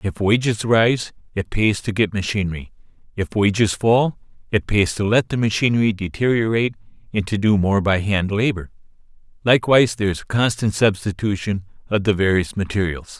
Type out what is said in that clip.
If wages rise, it pays to get machinery. If wages fall, it pays to let the machinery deteriorate and to do more by hand labor. Likewise, there is a constant substitution of the various materials.